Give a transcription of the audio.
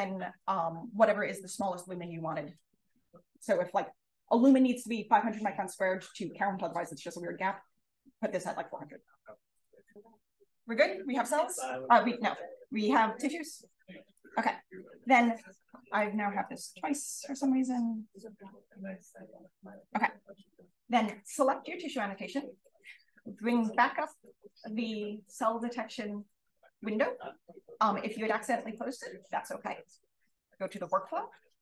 whatever is the smallest lumen you wanted. So if like a lumen needs to be 500 microns squared to count, otherwise it's just a weird gap, put this at like 400. We're good? We have cells? No, we have tissues. Okay, then I now have this twice for some reason. Okay, then select your tissue annotation, bring back up the cell detection window. If you had accidentally closed it, that's okay. Go to the workflow,